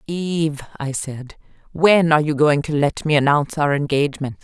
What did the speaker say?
"Eve," I said, "when are you going to let me announce our engagement?"